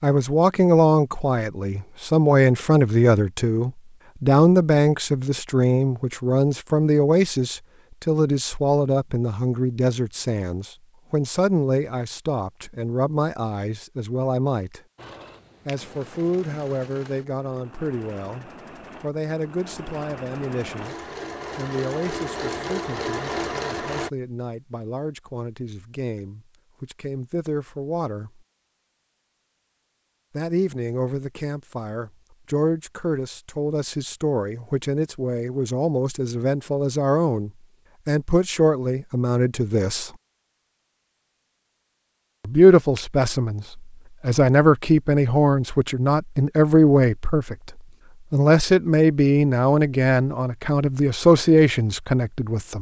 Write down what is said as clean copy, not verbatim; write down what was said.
I was walking along quietly, some way in front of the other two, down the banks of the stream which runs from the oasis till it is swallowed up in the hungry desert sands, when suddenly I stopped and rubbed my eyes as well I might. As for food, however, they got on pretty well, for they had a good supply of ammunition, and the oasis was frequented, especially at night, by large quantities of game, which came thither for water. That evening, over the camp fire, George Curtis told us his story, which in its way was almost as eventful as our own, and put shortly amounted to this. Beautiful specimens, as I never keep any horns which are not in every way perfect, unless it may be now and again on account of the associations connected with them.